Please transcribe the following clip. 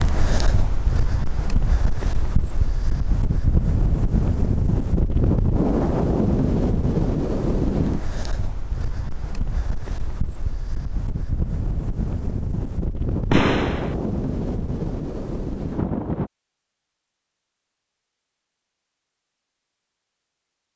(no speech)